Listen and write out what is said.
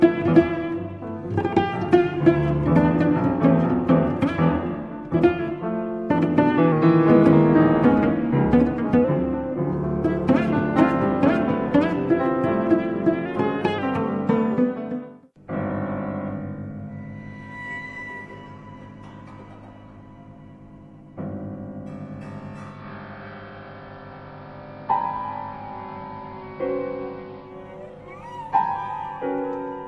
(no speech)